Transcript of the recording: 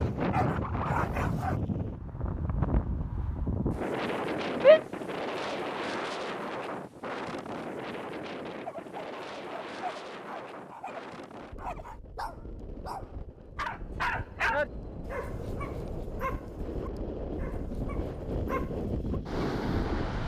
(no speech)